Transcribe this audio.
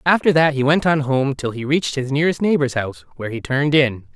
After that, he went on home till he reached his nearest neighbor's house, where he turned in.